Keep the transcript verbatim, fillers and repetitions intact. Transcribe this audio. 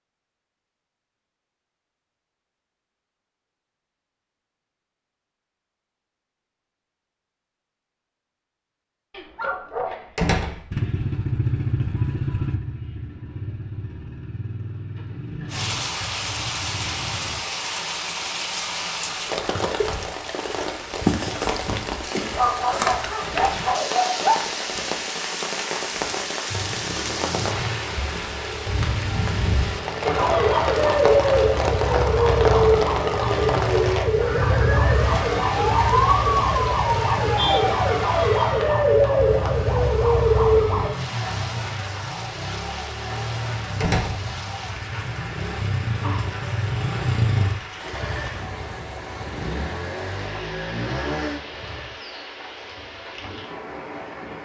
(no speech)